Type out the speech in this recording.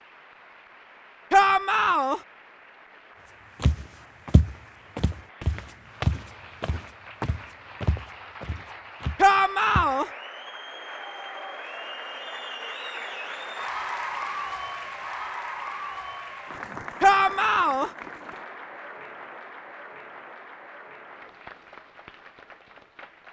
Come on! Come on! Come on!